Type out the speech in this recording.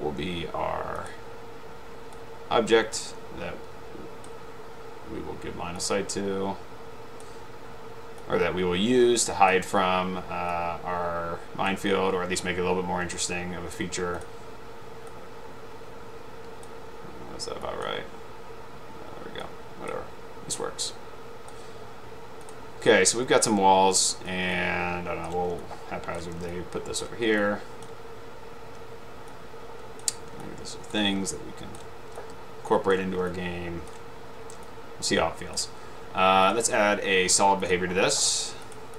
will be our object that we will give line of sight to, or that we will use to hide from our minefield, or at least make it a little bit more interesting of a feature. Is that about right? There we go. Whatever. This works. Okay, so we've got some walls, and I don't know, we'll haphazardly put this over here. Maybe there's some things that we can incorporate into our game. We'll see how it feels. Let's add a solid behavior to this.